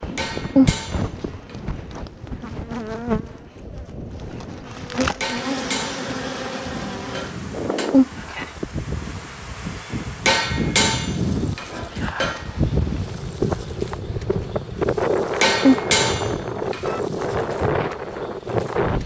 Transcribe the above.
(no speech)